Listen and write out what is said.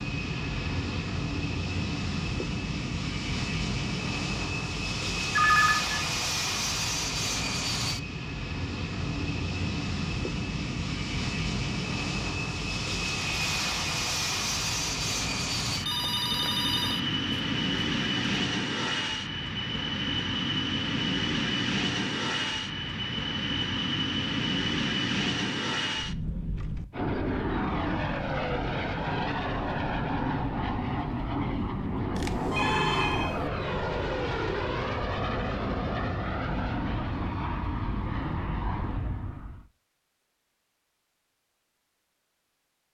(no speech)